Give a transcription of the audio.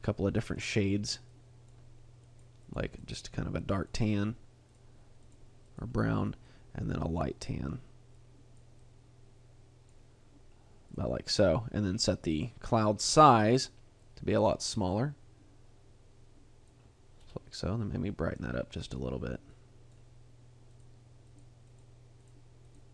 a couple of different shades, like just kind of a dark tan or brown, and then a light tan, about like so, and then set the cloud size to be a lot smaller, so like so, and then maybe brighten that up just a little bit.